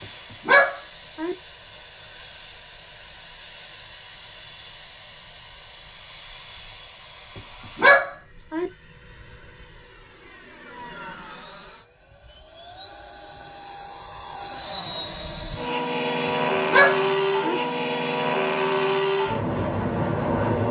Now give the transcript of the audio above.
(no speech)